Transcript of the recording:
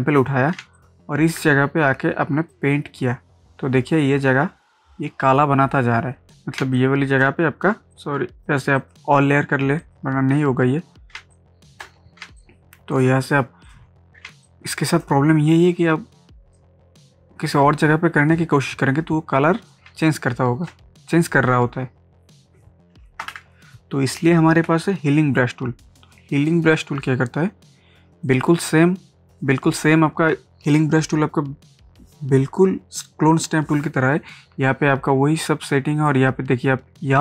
Sample उठाया और इस जगह पे आके अपने पेंट किया तो देखिए ये जगह ये काला बनाता जा रहा है। मतलब ये वाली जगह पे आपका जैसे आप ऑल लेयर कर ले वरना नहीं होगा ये। तो यहाँ से आप इसके साथ प्रॉब्लम यही है कि आप किसी और जगह पे करने की कोशिश करेंगे तो वो कलर चेंज कर रहा होता है। तो इसलिए हमारे पास है healing brush tool. Healing brush tool क्या करता है, बिल्कुल सेम आपका हीलिंग ब्रश टूल आपका बिल्कुल क्लोन स्टैम्प टूल की तरह है। यहाँ पे आपका वही सब सेटिंग है और यहाँ पे देखिए आप